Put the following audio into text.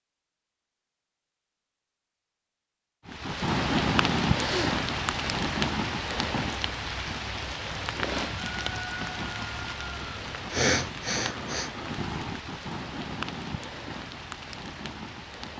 (no speech)